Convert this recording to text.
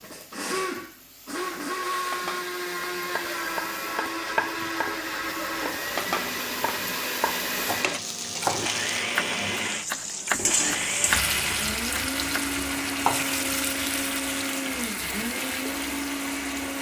(no speech)